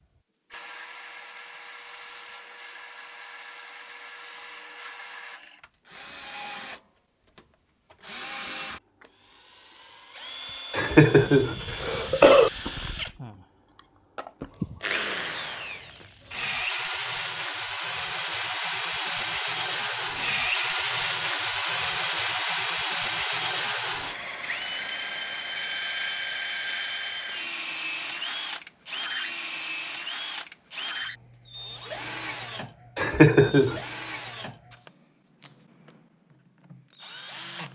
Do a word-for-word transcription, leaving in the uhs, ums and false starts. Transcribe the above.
(no speech)